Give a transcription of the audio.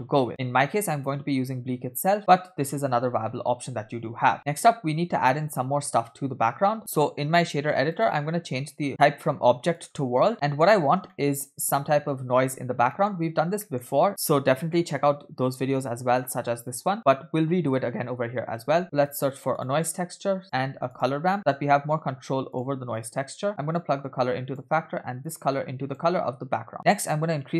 to go with. In my case, I'm going to be using Bleak itself, but this is another viable option that you do have. Next up, we need to add in some more stuff to the background. So in my shader editor, I'm going to change the type from object to world. And what I want is some type of noise in the background. We've done this before, so definitely check out those videos as well, such as this one, but we'll redo it again over here as well. Let's search for a noise texture and a color ramp that we have more control over the noise texture. I'm going to plug the color into the factor and this color into the color of the background. Next, I'm going to increase